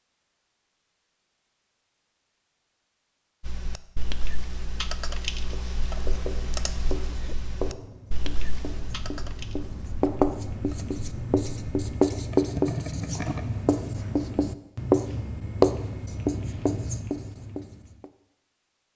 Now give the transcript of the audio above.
(no speech)